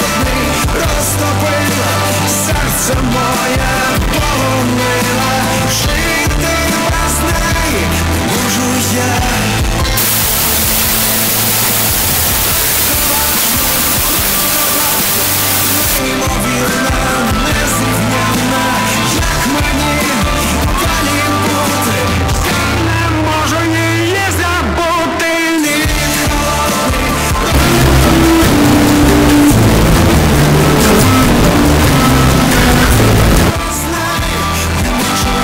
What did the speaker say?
Розтопила серце моє, полонила, жити без неї можу я. Неймовірна, незрівнянна, як мені далі бути, я не можу її забути. Лід холодний.